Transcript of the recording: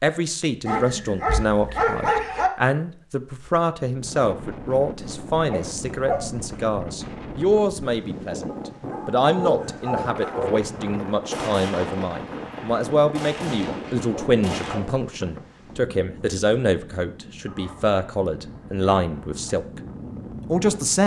Every seat in the restaurant was now occupied, and the proprietor himself had brought his finest cigarettes and cigars. Yours may be pleasant, but I'm not in the habit of wasting much time over mine. Might as well be making you. A little twinge of compunction took him that his own overcoat should be fur-collared and lined with silk. Or just the same.